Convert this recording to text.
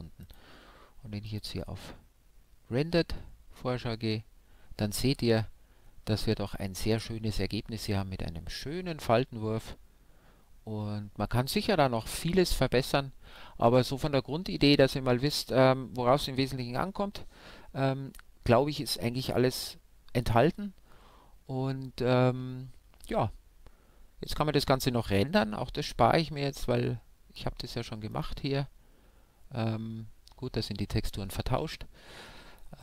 unten. Und wenn ich jetzt hier auf Rendered Vorschau gehe, dann seht ihr, dass wir doch ein sehr schönes Ergebnis hier haben mit einem schönen Faltenwurf. Und man kann sicher da noch vieles verbessern, aber so von der Grundidee, dass ihr mal wisst, woraus es im Wesentlichen ankommt, glaube ich, ist eigentlich alles enthalten. Und ja, jetzt kann man das Ganze noch rendern. Auch das spare ich mir jetzt, weil ich habe das ja schon gemacht hier. Gut, da sind die Texturen vertauscht.